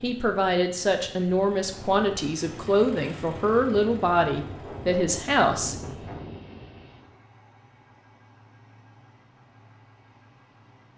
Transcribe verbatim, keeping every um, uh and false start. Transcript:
He provided such enormous quantities of clothing for her little body that his house